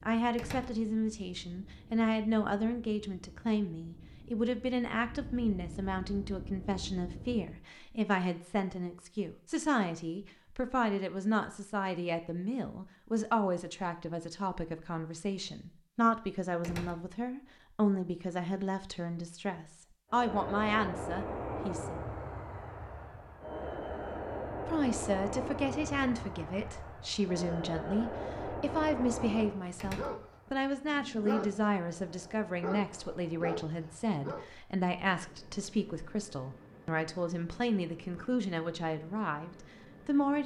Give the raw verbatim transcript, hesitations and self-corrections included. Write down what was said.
I had accepted his invitation, and I had no other engagement to claim me. It would have been an act of meanness amounting to a confession of fear if I had sent an excuse. Society, provided it was not society at the mill, was always attractive as a topic of conversation. Not because I was in love with her, only because I had left her in distress. "I want my answer," he said. "Try, sir, to forget it and forgive it," she resumed gently. "If I have misbehaved myself..." But I was naturally desirous of discovering next what Lady Rachel had said, and I asked to speak with Cristel. The more I told him plainly the conclusion at which I had arrived, the more I